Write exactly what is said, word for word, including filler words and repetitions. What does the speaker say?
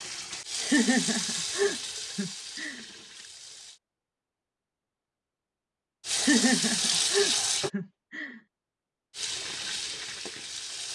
(no speech)